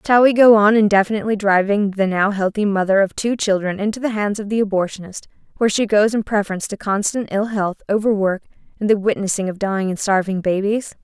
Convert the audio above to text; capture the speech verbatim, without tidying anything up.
Towie go on indefinitely driving the now healthy mother of two children into the hands of the abortionist, where she goes in preference to constant ill health, overwork, and the witnessing of dying and starving babies.